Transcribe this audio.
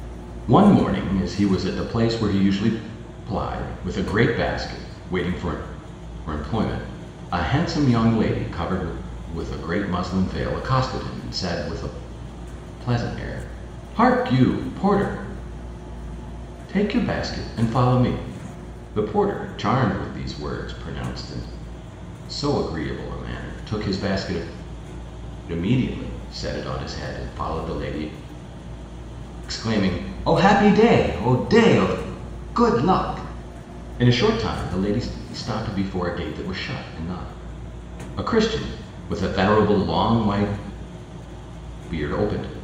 One morning, as he was at the place where he usually plied, with a great basket, waiting for employment, a handsome young lady covered with a great muslin veil accosted him and said with a pleasant air, "Hark you, porter! Take your basket and follow me." The porter, charmed with these words pronounced in so agreeable a manner, took his basket immediately, set it on his head, and followed the lady, exclaiming, "Oh, happy day! Oh, day of good luck!" In a short time, the lady stopped before a gate that was shut and knocked. A Christian, with a venerable long white beard, opened it.